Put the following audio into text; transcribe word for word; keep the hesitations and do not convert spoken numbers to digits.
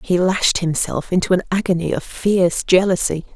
He lashed himself into an agony of fierce jealousy.